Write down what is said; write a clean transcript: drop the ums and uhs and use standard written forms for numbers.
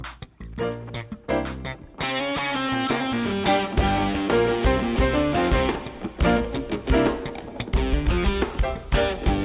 (no speech)